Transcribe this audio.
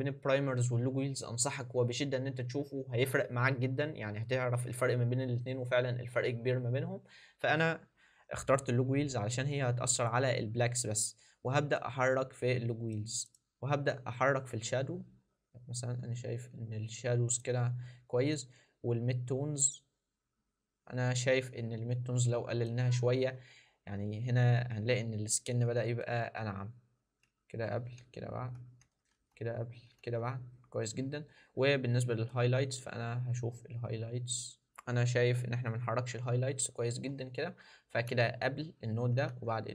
بين البرايمرز واللوج ويلز انصحك وبشده ان انت تشوفه، هيفرق معاك جدا، يعني هتعرف الفرق ما بين الاثنين، وفعلا الفرق كبير ما بينهم. فانا اخترت اللوج ويلز علشان هي هتاثر على البلاكس بس، وهبدا احرك في اللوج ويلز وهبدا احرك في الشادو. مثلا انا شايف ان الشادوز كده كويس، والميد تونز انا شايف ان الميد تونز لو قللناها شويه يعني هنا هنلاقي ان السكن بدا يبقى انعم، كده قبل كده بعد كده قبل كده بعد، كويس جدا. وبالنسبه للهايلايتس فانا هشوف الهايلايتس، انا شايف ان احنا منحركش الهايلايتس كويس جدا كده، فكده قبل النود ده وبعد